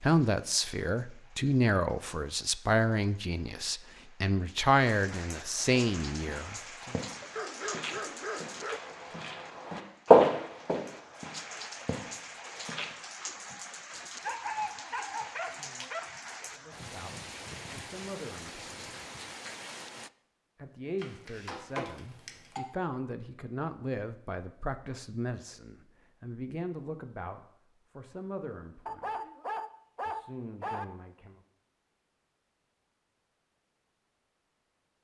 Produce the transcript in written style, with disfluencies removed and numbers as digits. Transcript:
found that sphere too narrow for his aspiring genius, and retired in the same year. At the age of 37, he found that he could not live by the practice of medicine, and began to look about for some other employment. Soon then my chemical